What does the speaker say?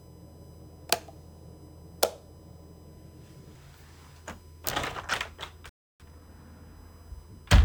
(no speech)